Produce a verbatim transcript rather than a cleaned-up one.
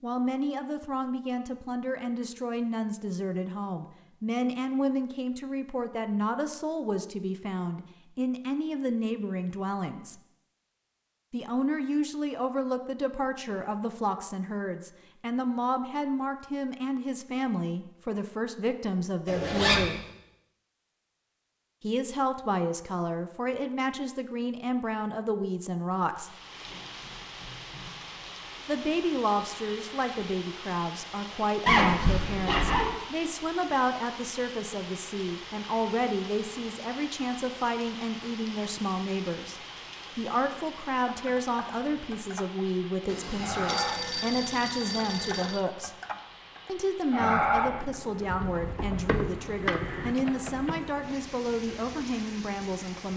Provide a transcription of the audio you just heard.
while many of the throng began to plunder and destroy Nun's deserted home. Men and women came to report that not a soul was to be found in any of the neighboring dwellings. The owner usually overlooked the departure of the flocks and herds, and the mob had marked him and his family for the first victims of their fury. He is helped by his color, for it matches the green and brown of the weeds and rocks. The baby lobsters, like the baby crabs, are quite unlike their parents. They swim about at the surface of the sea, and already they seize every chance of fighting and eating their small neighbors. The artful crab tears off other pieces of weed with its pincers and attaches them to the hooks. He pointed the mouth of the pistol downward and drew the trigger, and in the semi-darkness below the overhanging brambles and clematis,